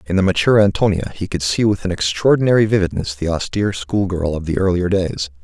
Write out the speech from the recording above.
In the mature Antonia, he could see with an extraordinary vividness the austere schoolgirl of the earlier days.